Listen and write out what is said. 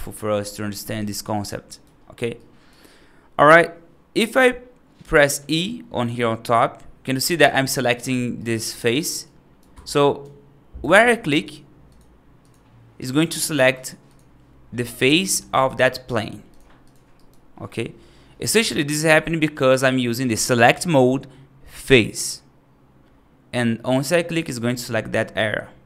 for us to understand this concept. Okay. All right. If I press E on here on top, can you see that I'm selecting this face? So where I click is going to select the face of that plane. Okay. Essentially, this is happening because I'm using the select mode face, and once I click, it's going to select that area.